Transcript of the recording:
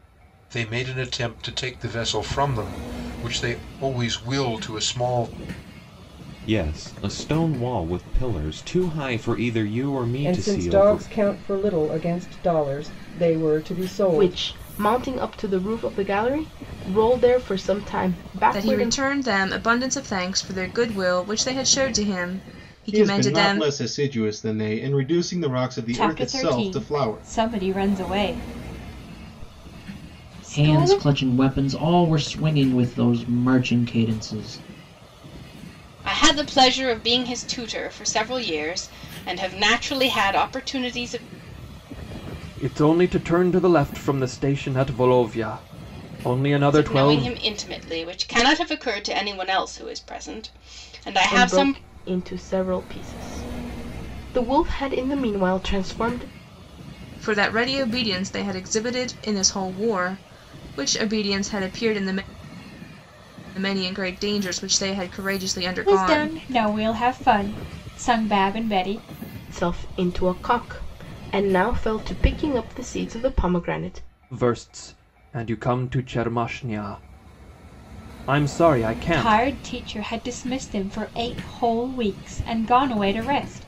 They made an attempt to take the vessel from them, which they always will to a small... Yes, a stone wall with pillars too high for either you or me to see over. And since dogs count for little against dollars, they were to be sold. Which, mounting up to the roof of the gallery, rolled there for some time backward. That he returned them abundance of thanks for their goodwill which they had showed to him. He commended them. He has been not less assiduous than they in reducing the rocks of the earth itself to flour. Somebody runs away. Hands clutching weapons, all were swinging with those marching cadences. I had the pleasure of being his tutor for several years, and have naturally had opportunities of... It's only to turn to the left from the station at Volovia. Only another 12... knowing him intimately, which cannot have occurred to anyone else who is present. And I have some... into several pieces. The wolf had in the meanwhile transformed... For that ready obedience they had exhibited in this whole war, which obedience had appeared in the many and great dangers which they had courageously undergone. It's done. Now we'll have fun, sung Bab and Betty. Itself into a cock, and now fell to picking up the seeds of the pomegranate. Versts, and you come to Chermashnia. I'm sorry, I can't. The tired teacher had dismissed him for 8 whole weeks, and gone away to rest.